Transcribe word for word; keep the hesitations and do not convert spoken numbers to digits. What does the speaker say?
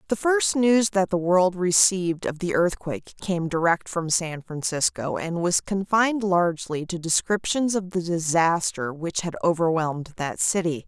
The first news that the world received of the earthquake came direct from San Francisco and was confined largely to descriptions of the disaster which had overwhelmed that city.